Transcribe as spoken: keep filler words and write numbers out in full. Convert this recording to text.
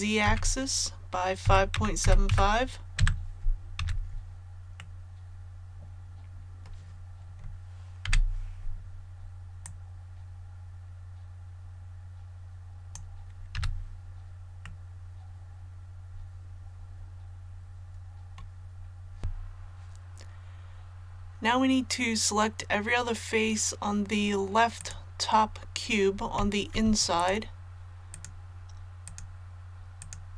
z-axis by five point seven five. Now we need to select every other face on the left top cube on the inside.